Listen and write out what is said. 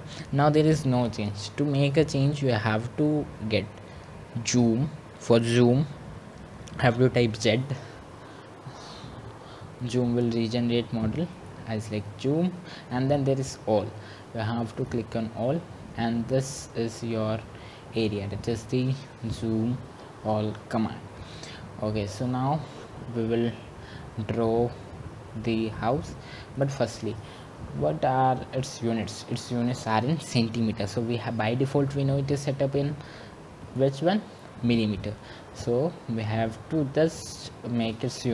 Now there is no change. To make a change, you have to get zoom. For zoom, have to type Z. Zoom will regenerate model as like zoom, and then there is all. You have to click on all, and this is your area. That is the zoom all command. Okay, so now we will draw the house, but firstly, what are its units? Its units are in centimeters. So we have, by default we know it is set up in which one? Millimeter. So we have to just make its